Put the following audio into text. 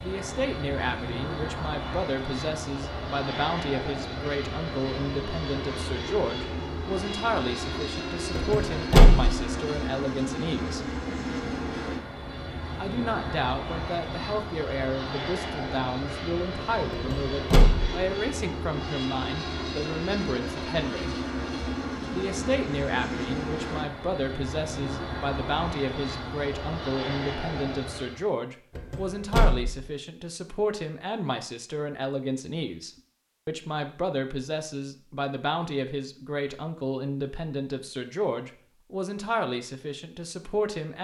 The estate near Aberdeen, which my brother possesses by the bounty of his great-uncle independent of Sir George, was entirely sufficient to support him and my sister in elegance and ease. I do not doubt but that the healthier air of the Bristol Downs will entirely remove it, by erasing from her mind the remembrance of Henry. The estate near Aberdeen, which my brother possesses by the bounty of his great-uncle independent of Sir George, was entirely sufficient to support him and my sister in elegance and ease. Which my brother possesses by the bounty of his great-uncle independent of Sir George, was entirely sufficient to support him